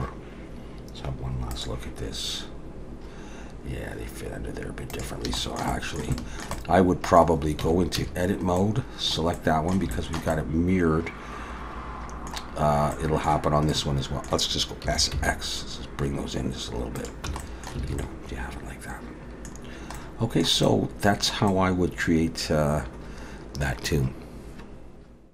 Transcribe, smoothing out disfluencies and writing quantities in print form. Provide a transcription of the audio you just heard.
Let's have one last look at this. Yeah, they fit under there a bit differently. So actually, I would probably go into edit mode, select that one because we've got it mirrored. It'll happen on this one as well. Let's just go SX. Let's just bring those in just a little bit. You know, you have it like that. Okay, so that's how I would create that tune.